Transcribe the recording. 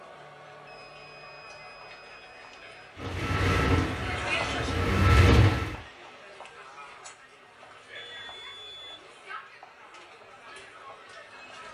(no speech)